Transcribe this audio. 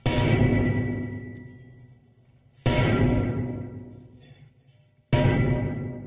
(no speech)